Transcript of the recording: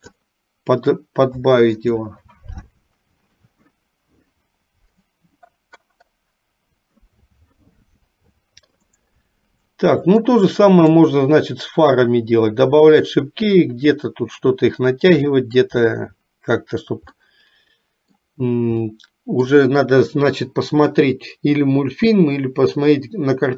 подбавить его. Так, ну то же самое можно, значит, с фарами делать. Добавлять шипки, где-то тут что-то их натягивать, где-то как-то, чтобы уже надо, значит, посмотреть или мультфильм, или посмотреть на картинку.